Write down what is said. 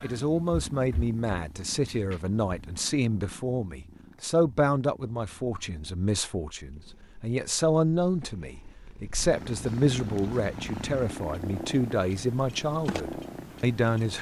It has almost made me mad to sit here of a night and see him before me, so bound up with my fortunes and misfortunes, and yet so unknown to me, except as the miserable wretch who terrified me 2 days in my childhood. Laid down his